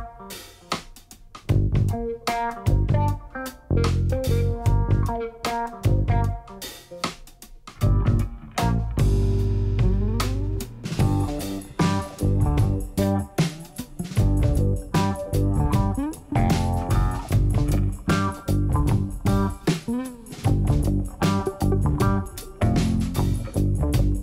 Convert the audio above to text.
(no speech)